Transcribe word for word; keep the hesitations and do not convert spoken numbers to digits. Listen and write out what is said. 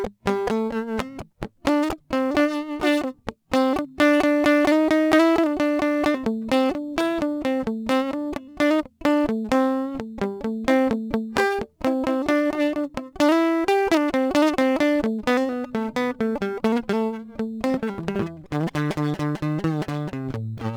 (no speech)